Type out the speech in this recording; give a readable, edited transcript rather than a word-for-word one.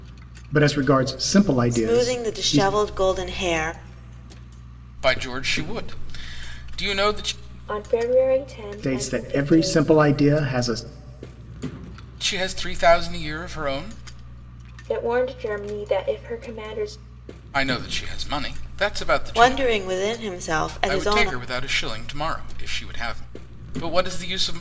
But as regards simple ideas... Smoothing the disheveled golden hair. By George, she would. Do you know that on February 10th... States that every simple idea has a... She has 3,000 a year of her own? It warned Germany that if her commanders... I know that she has money. That's about the truth. Wondering within himself at his own... I would take her without a shilling tomorrow, if she would have me. But what is the use of